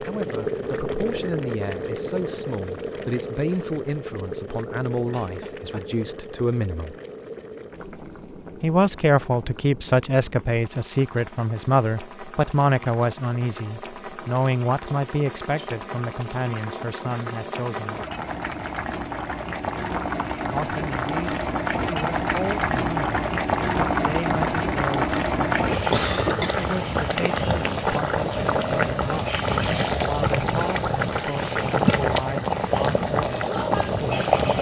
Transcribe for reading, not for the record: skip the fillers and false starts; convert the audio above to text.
However, the proportion in the air is so small that its baneful influence upon animal life is reduced to a minimum. He was careful to keep such escapades a secret from his mother, but Monica was uneasy, knowing what might be expected from the companions her son had chosen. Often indeed, she was old and day might be